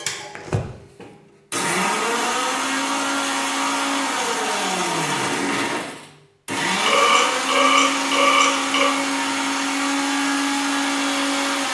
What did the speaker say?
(no speech)